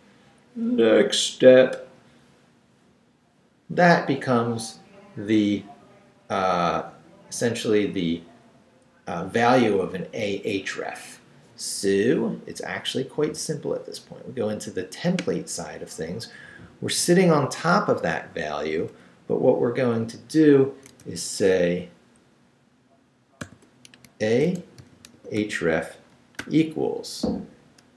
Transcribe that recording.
Next step. That becomes the essentially the value of an Ahref. So it's actually quite simple at this point. We go into the template side of things. We're sitting on top of that value, but what we're going to do is say Ahref equals